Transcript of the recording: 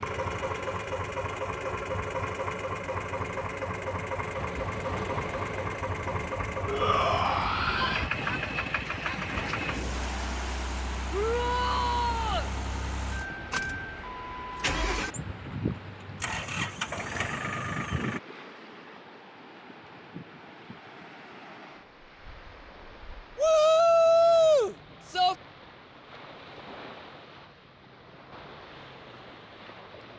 (no speech)